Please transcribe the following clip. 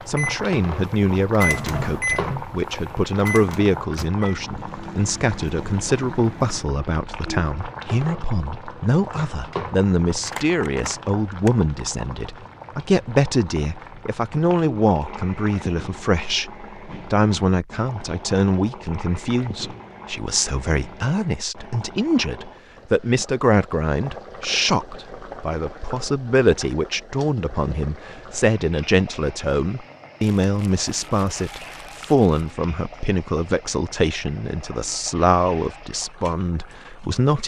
Some train had newly arrived in Coketown, which had put a number of vehicles in motion and scattered a considerable bustle about the town. Hereupon, no other than the mysterious old woman descended. "I get better, dear, if I can only walk and breathe a little fresh. Times when I can't, I turn weak and confused." She was so very earnest and injured that Mr. Gradgrind, shocked by the possibility which dawned upon him, said in a gentler tone, "Female Mrs. Sparsit, fallen from her pinnacle of exaltation into the slough of despond, was not